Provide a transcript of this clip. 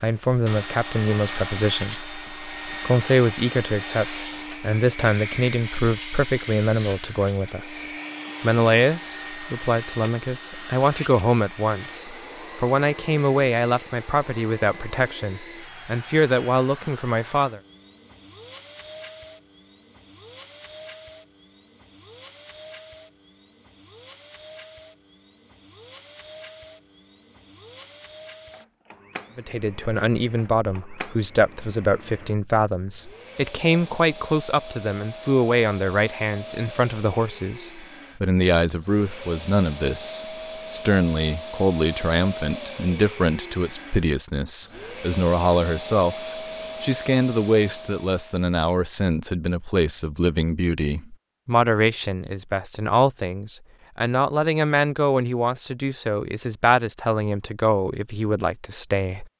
I informed them of Captain Nemo's proposition. Conseil was eager to accept, and this time the Canadian proved perfectly amenable to going with us. "Menelaus," replied Telemachus, "I want to go home at once, for when I came away I left my property without protection, and fear that while looking for my father, gravitated to an uneven bottom whose depth was about 15 fathoms. It came quite close up to them and flew away on their right hands in front of the horses." But in the eyes of Ruth was none of this. Sternly, coldly triumphant, indifferent to its piteousness, as Norhala herself, she scanned the waste that less than an hour since had been a place of living beauty. "Moderation is best in all things, and not letting a man go when he wants to do so is as bad as telling him to go if he would like to stay."